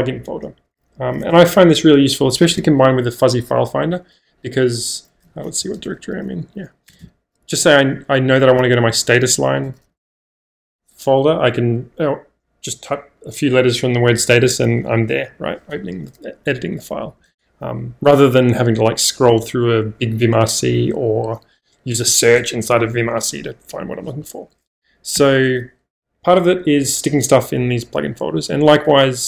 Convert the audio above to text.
plugin folder. And I find this really useful, especially combined with the fuzzy file finder, because let's see what directory I'm in. Yeah, just say I know that I want to go to my status line folder. I can just type a few letters from the word status and I'm there, right? Editing the file. Rather than having to like scroll through a big vimrc or use a search inside of vimrc to find what I'm looking for. So part of it is sticking stuff in these plugin folders, and likewise